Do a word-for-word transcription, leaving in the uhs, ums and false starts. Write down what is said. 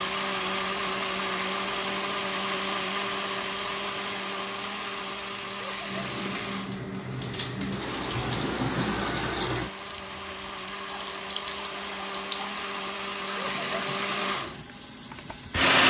(no speech)